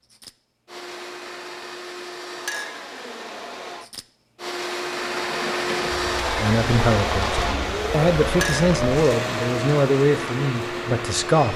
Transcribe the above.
And nothing powerful. I had the trickiest hands in the world. There was no other way for me but to scoff.